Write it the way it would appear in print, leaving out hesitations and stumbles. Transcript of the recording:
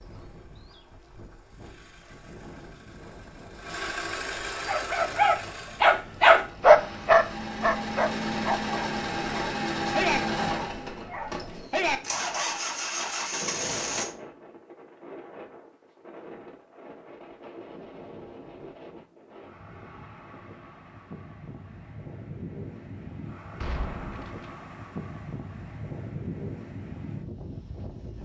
(no speech)